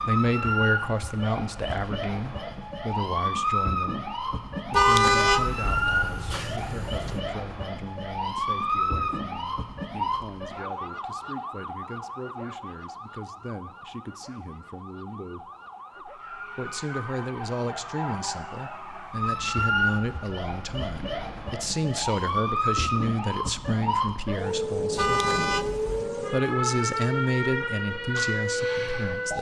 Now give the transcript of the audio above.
They made their way across the mountains to Aberdeen, where their wives joined them. The 300 outlaws, with their husbands, rode home to remain in safety away from them. King Khans gathered to street fighting against revolutionaries because then she could see him from the window. For it seemed to her that it was all extremely simple, and that she had known it a long time. It seemed so to her because she knew that it sprang from Pierre's whole soul. But it was his animated and enthusiastic appearance that